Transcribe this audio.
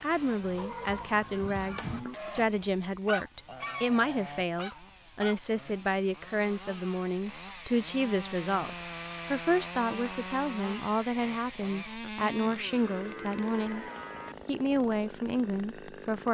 Admirably as Captain Wragge's stratagem had worked, it might have failed, unassisted by the occurrence of the morning, to achieve this result. Her first thought was to tell him all that had happened at North Shingles that morning. "Keep me away from England for a